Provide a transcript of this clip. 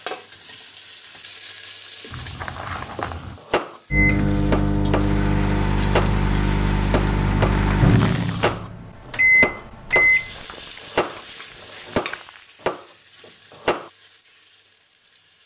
(no speech)